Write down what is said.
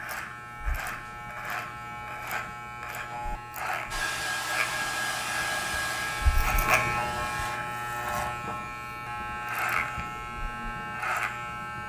(no speech)